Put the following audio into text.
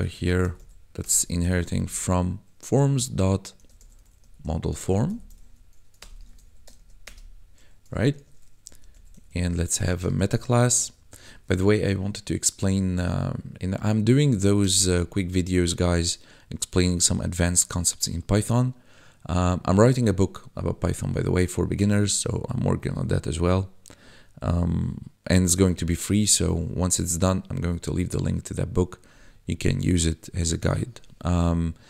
here that's inheriting from forms.modelForm, right? And let's have a meta class. By the way, I wanted to explain, I'm doing those quick videos, guys, explaining some advanced concepts in Python. I'm writing a book about Python, by the way, for beginners, so I'm working on that as well. And it's going to be free, so once it's done, I'm going to leave the link to that book. You can use it as a guide.